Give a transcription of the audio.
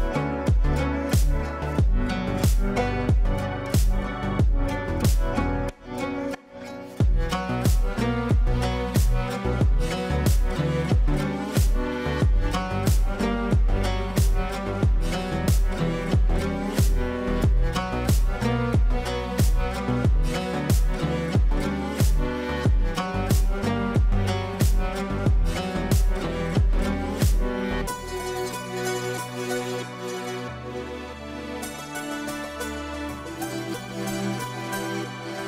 (no speech)